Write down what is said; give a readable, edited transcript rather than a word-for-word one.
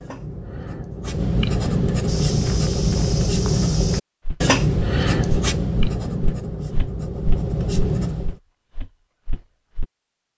(no speech)